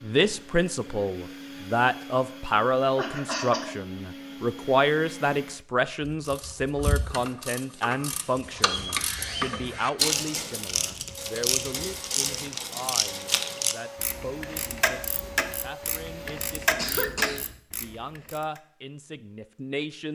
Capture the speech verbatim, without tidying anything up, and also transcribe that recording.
This principle, that of parallel construction, requires that expressions of similar content and function should be outwardly similar. There was a look in his eyes that boded this. Catherine is disagreeable, Bianca insignificant. Nation